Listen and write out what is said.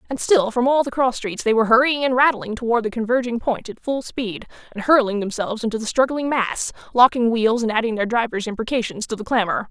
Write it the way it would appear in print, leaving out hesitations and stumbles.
And still, from all the cross streets, they were hurrying and rattling toward the converging point at full speed, and hurling themselves into the struggling mass, locking wheels and adding their drivers' imprecations to the clamor.